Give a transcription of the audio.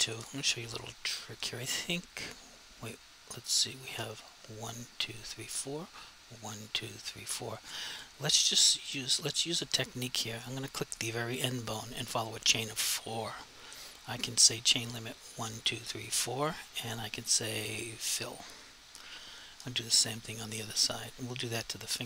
to. Let me show you a little trick here. I think, wait, let's see, we have 1, 2, 3, 4, 1, 2, 3, 4. Let's use a technique here. I'm going to click the very end bone and follow a chain of 4. I can say chain limit 1, 2, 3, 4, and I can say fill. I'll do the same thing on the other side. We'll do that to the finger.